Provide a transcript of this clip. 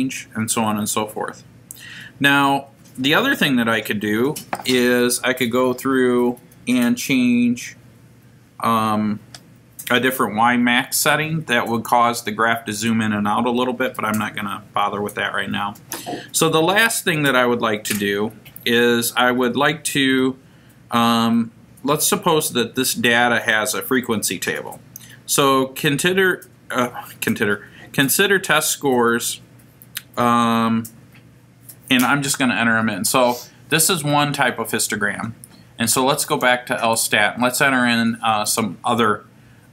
and so on and so forth. Now, the other thing that I could do is I could go through and change a different Y-max setting that would cause the graph to zoom in and out a little bit, but I'm not going to bother with that right now. So the last thing that I would like to do is I would like to, let's suppose that this data has a frequency table. So consider test scores, and I'm just going to enter them in. So this is one type of histogram. And so let's go back to LSTAT and let's enter in some other